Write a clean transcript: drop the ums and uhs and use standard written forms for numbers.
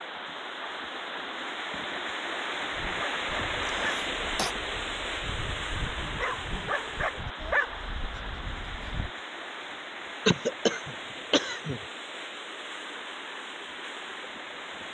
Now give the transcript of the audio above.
(no speech)